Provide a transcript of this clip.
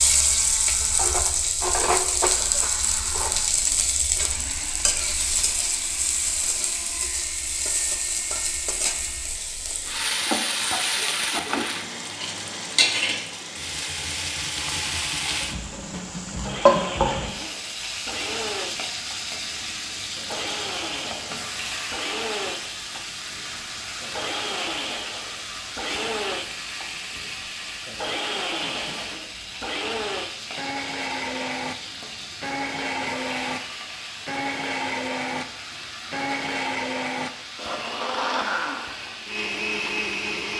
(no speech)